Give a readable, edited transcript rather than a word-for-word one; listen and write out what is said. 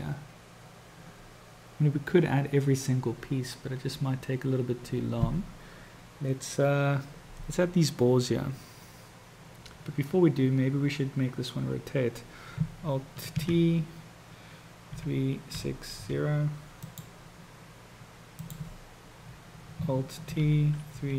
I mean, we could add every single piece, but it just might take a little bit too long. Let's add these balls here. But before we do, maybe we should make this one rotate. Alt T 360. Alt T 360.